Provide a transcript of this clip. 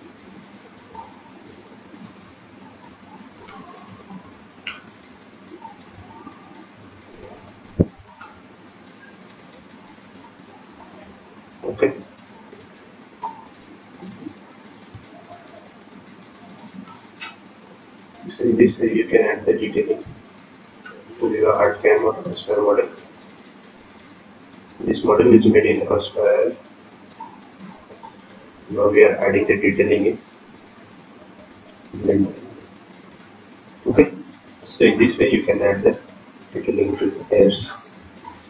Okay. So this way you can add the detailing to your ArtCam or Aspire model. This model is made in Aspire. Now we are adding the detailing in Blender. Okay. So in this way you can add the detailing to the hairs.